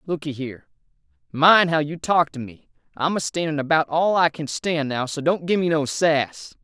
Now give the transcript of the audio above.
Looky here. Mind how you talk to me. I'm a-standing about all I can stand now, so don't gimme no sass.